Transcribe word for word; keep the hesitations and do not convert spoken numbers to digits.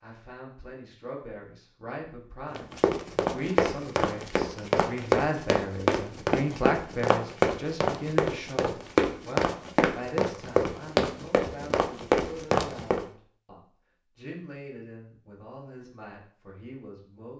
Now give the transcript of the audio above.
I found plenty strawberries, ripe with prime, green summer grapes, and green raspberries, and green blackberries were just beginning to show. Well, by this time I was most out to the foot of the island. Jim laid it in with all his might, for he was most